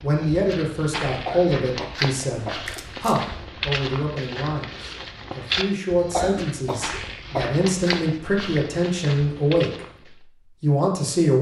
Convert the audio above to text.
When the editor first got hold of it, he said, over the opening lines. A few short sentences that instantly prick the attention awake. You want to see your